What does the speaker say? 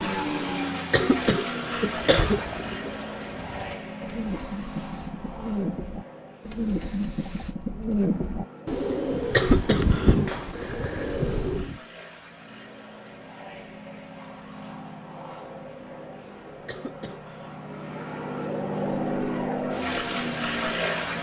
(no speech)